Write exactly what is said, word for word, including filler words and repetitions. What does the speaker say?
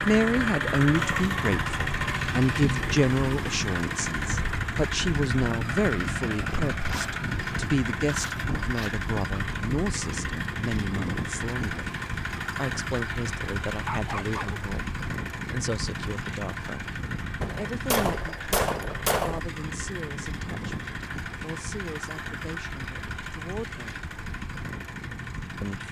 Mary had only to be grateful and give general assurances, but she was now very fully purposed to be the guest of neither brother nor sister many months longer. I explained hastily that I had to leave him home, and so secured the dog phone. Everything went completely, rather than serious attachment or serious application of it toward her. And